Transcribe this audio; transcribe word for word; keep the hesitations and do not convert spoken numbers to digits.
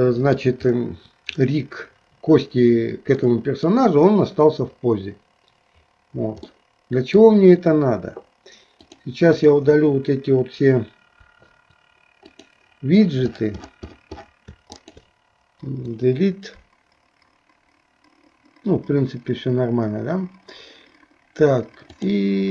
значит, Рик кости к этому персонажу, он остался в позе. Вот. Для чего мне это надо? Сейчас я удалю вот эти вот все виджеты. Delete. Ну, в принципе, все нормально, да? Так, и